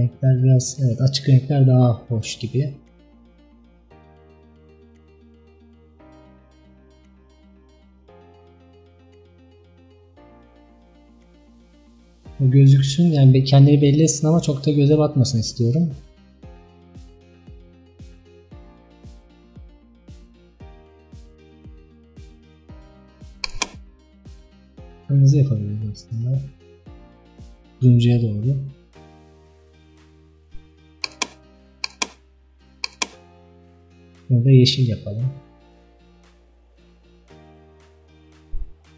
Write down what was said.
Renkler biraz, evet, açık renkler daha hoş gibi. O gözüksün, yani kendini belli etsin ama çok da göze batmasın istiyorum. Kırmızı yapabiliriz aslında. Turuncuya doğru. Burada yeşil yapalım.